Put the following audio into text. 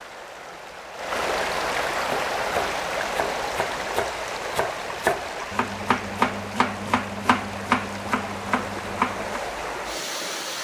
(no speech)